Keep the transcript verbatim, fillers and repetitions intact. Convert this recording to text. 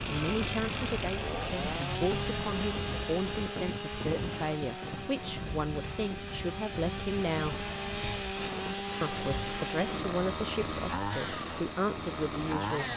Many chances against success are forced upon him a haunting sense of certain failure, which, one would think, should have left him now. Trust was addressed to one of the ship's officers, who answered with the usual